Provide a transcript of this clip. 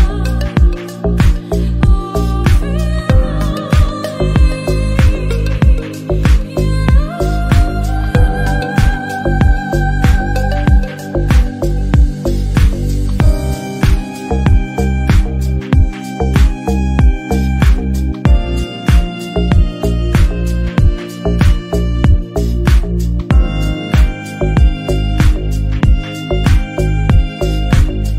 (no speech)